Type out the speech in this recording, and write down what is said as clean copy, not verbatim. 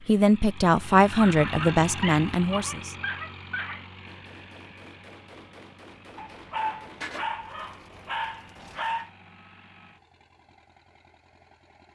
He then picked out 500 of the best men and horses.